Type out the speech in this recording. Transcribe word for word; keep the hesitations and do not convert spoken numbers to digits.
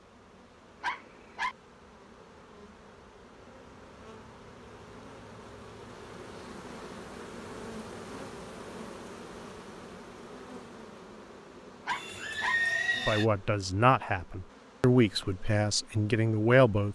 By what does not happen. Weeks would pass, and getting the whaleboat